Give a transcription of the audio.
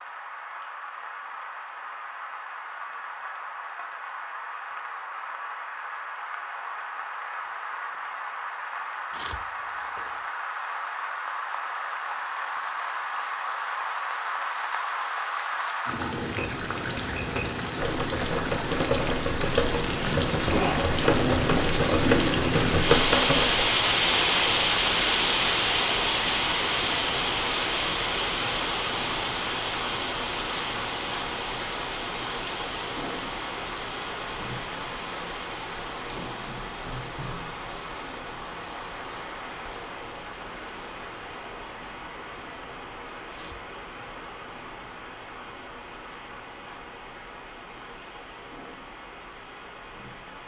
(no speech)